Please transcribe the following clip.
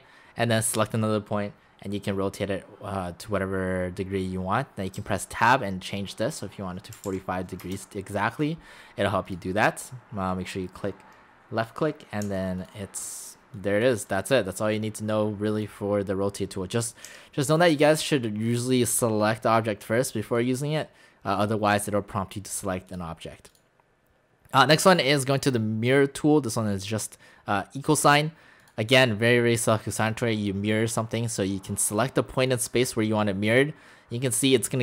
and then select another point, and you can rotate it to whatever degree you want. Then you can press tab and change this. So if you want it to 45 degrees exactly, it'll help you do that. Make sure you click left click, and then there it is. That's it. That's all you need to know really for the rotate tool. Just know that you guys should usually select the object first before using it. Otherwise, it'll prompt you to select an object. Next one is going to the mirror tool. This one is just equal sign. Again, very self-explanatory. You mirror something, so you can select the point in space where you want it mirrored. You can see it's going to